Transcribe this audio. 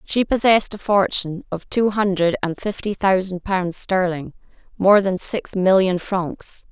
She possessed a fortune of 250,000 pounds sterling, more than 6 million francs.